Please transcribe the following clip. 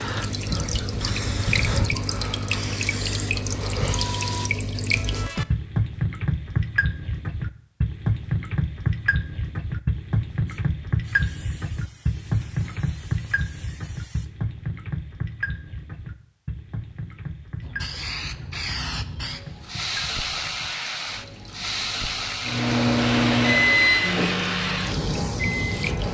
(no speech)